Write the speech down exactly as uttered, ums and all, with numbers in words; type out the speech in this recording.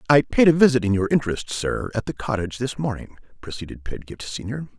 "I paid a visit in your interests, sir, at the cottage this morning," proceeded Pedgift Senior.